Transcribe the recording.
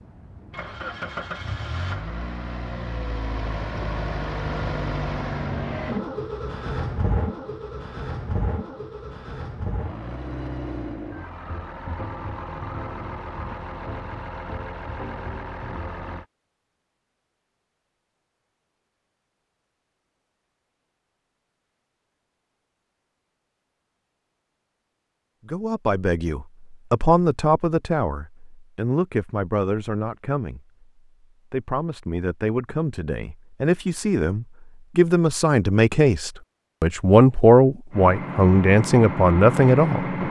Go up, I beg you, upon the top of the tower, and look if my brothers are not coming. They promised me that they would come today, and if you see them, give them a sign to make haste. Which one poor wight hung dancing upon nothing at all.